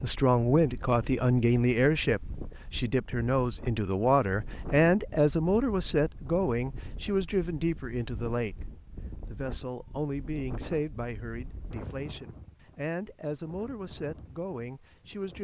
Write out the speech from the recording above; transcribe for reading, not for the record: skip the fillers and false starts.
A strong wind caught the ungainly airship. She dipped her nose into the water, and as the motor was set going, she was driven deeper into the lake, the vessel only being saved by hurried deflation. And as the motor was set going, she was driven